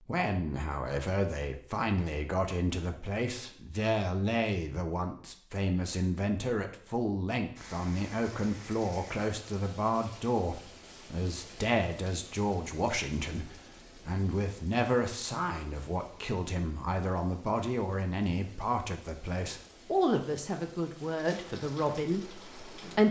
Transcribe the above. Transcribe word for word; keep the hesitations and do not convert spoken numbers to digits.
When, however, they finally got into the place, there lay the once famous inventor at full length on the oaken floor close to the barred door, as dead as George Washington, and with never a sign of what killed him either on the body or in any part of the place. All of us have a good word for the Robin, and